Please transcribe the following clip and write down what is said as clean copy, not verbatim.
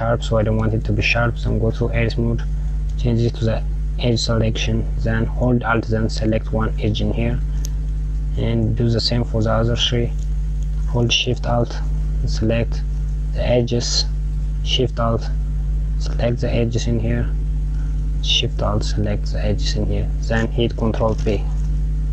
sharp, so I don't want it to be sharp, so I'm going to edit mode, change it to the edge selection, then hold Alt, then select one edge in here, and do the same for the other three. Hold Shift Alt, select the edges, Shift Alt, select the edges in here, Shift Alt, select the edges in here, then hit Ctrl P.